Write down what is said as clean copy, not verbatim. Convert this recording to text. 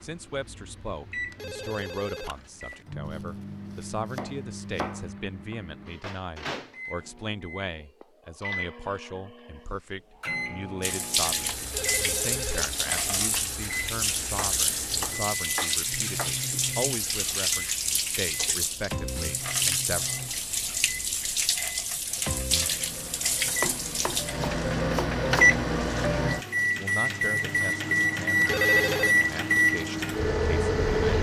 Since Webster spoke, the story wrote upon the subject, however, the sovereignty of the states has been vehemently denied, or explained away, as only a partial, imperfect, mutilated sovereignty. The same paragraph uses these terms sovereign and sovereignty repeatedly, always with reference to states, respectively, and severally. Will not bear the test of examination and application.